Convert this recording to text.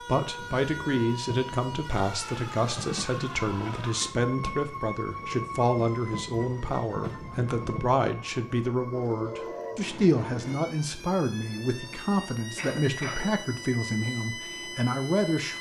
But by degrees it had come to pass that Augustus had determined that his spendthrift brother should fall under his own power, and that the bride should be the reward. Mr. Steele has not inspired me with the confidence that Mr. Packard feels in him, and I rather